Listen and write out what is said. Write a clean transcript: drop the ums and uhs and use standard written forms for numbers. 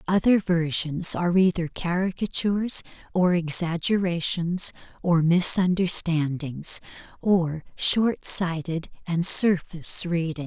Other versions are either caricatures or exaggerations or misunderstandings or short-sighted and surface reading.